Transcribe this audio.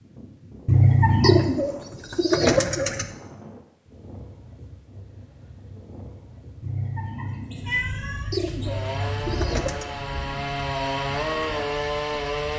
(no speech)